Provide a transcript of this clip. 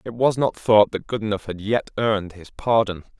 It was not thought that Goodenough had yet earned his pardon.